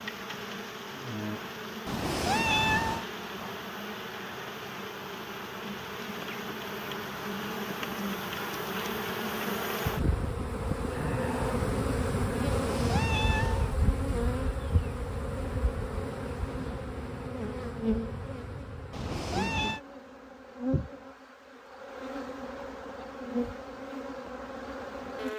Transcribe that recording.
(no speech)